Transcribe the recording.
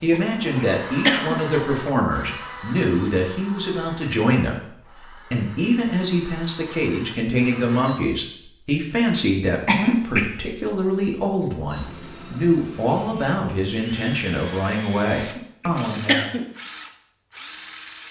He imagined that each one of the performers knew that he was about to join them. And even as he passed the cage containing the monkeys, he fancied that one particularly old one knew all about his intention of running away.